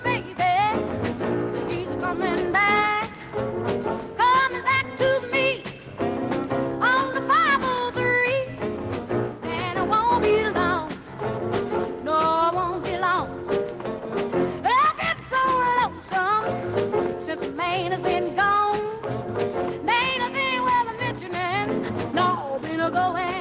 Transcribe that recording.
(no speech)